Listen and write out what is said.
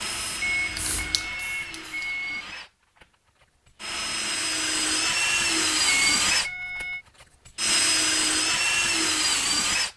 (no speech)